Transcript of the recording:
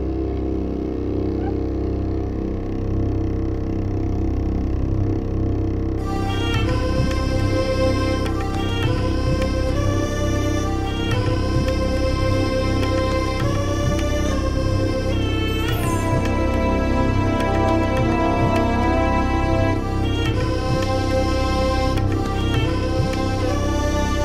(no speech)